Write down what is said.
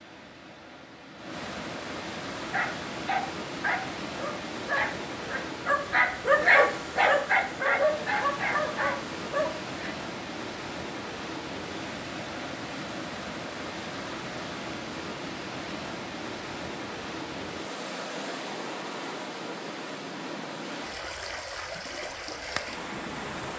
(no speech)